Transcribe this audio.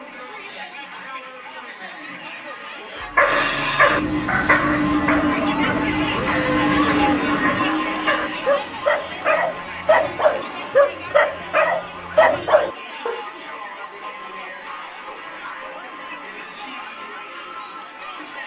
(no speech)